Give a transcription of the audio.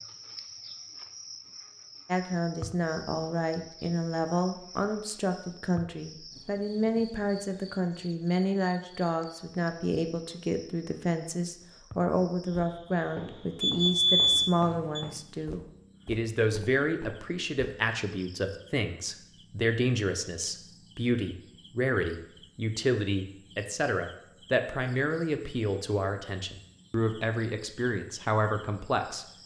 Account is not all right in a level, unobstructed country, but in many parts of the country, many large dogs would not be able to get through the fences or over the rough ground with the ease that the smaller ones do. It is those very appreciative attributes of things, their dangerousness, beauty, rarity, utility, etc., that primarily appeal to our attention. True of every experience, however complex,